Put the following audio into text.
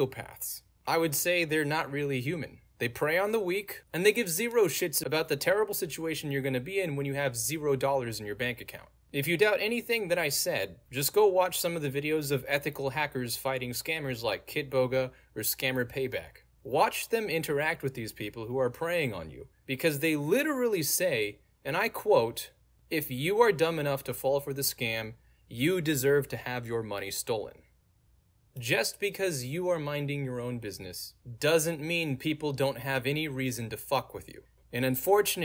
Sociopaths. I would say they're not really human. They prey on the weak, and they give zero shits about the terrible situation you're going to be in when you have $0 in your bank account. If you doubt anything that I said, just go watch some of the videos of ethical hackers fighting scammers like Kitboga or Scammer Payback. Watch them interact with these people who are preying on you, because they literally say, and I quote, "If you are dumb enough to fall for the scam, you deserve to have your money stolen." Just because you are minding your own business doesn't mean people don't have any reason to fuck with you. And unfortunately,